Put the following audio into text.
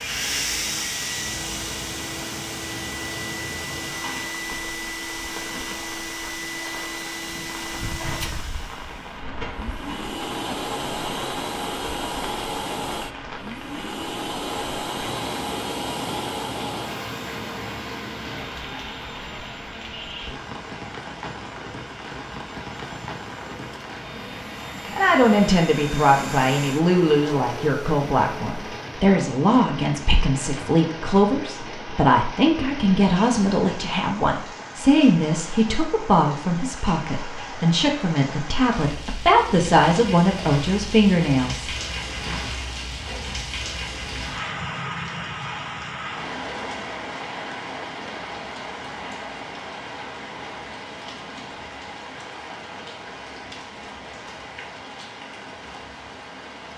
I don't intend to be throttled by any Lulus like your coal-black one. There is a law against picking sick-leaf clovers, but I think I can get Ozma to let you have one. Saying this, he took a bottle from his pocket and shook from it a tablet about the size of one of Ojo's fingernails.